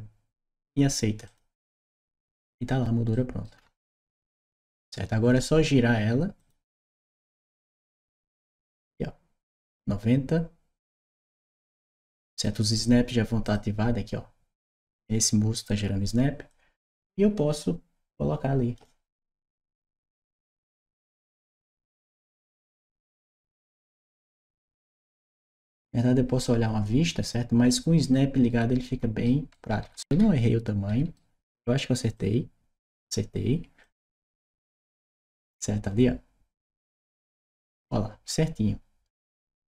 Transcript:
e aceita. E tá lá a moldura pronta. Certo? Agora é só girar ela. E, ó, 90. Certo? Os snaps já vão estar ativados aqui, ó. Esse músculo está gerando snap. E eu posso colocar ali. Na verdade, eu posso olhar uma vista, certo? Mas com o snap ligado, ele fica bem prático. Se eu não errei o tamanho, eu acho que eu acertei. Acertei. Certo? Ali, ó. Olha lá, certinho.